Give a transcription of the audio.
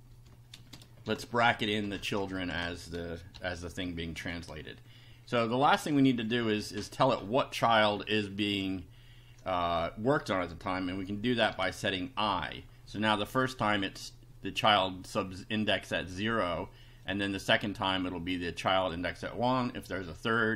let's bracket in the children as the thing being translated. So the last thing we need to do is tell it what child is being worked on at the time, and we can do that by setting I. So now the first time it's the child sub-index at 0, and then the second time it'll be the child index at 1. If there's a third,